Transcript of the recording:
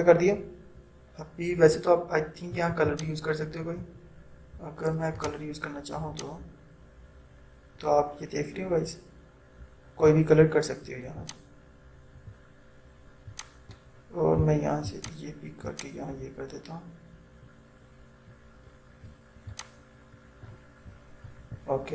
कर दिया। अभी वैसे तो आप आई थिंक यहाँ कलर भी यूज़ कर सकते हो कोई, अगर मैं कलर यूज़ करना चाहूँ तो आप ये देख रहे हो गाइस, कोई भी कलर कर सकते हो यहाँ। और मैं यहाँ से ये पिक करके यहाँ ये कर देता हूँ। ओके